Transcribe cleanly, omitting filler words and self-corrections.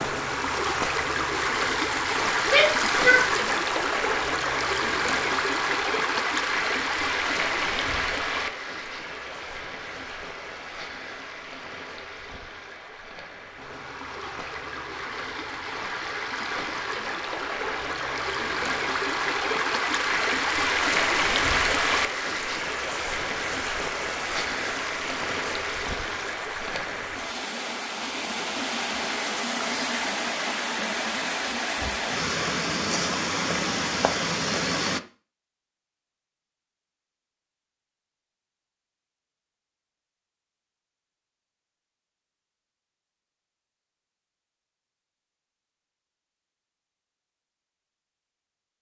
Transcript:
(no speech)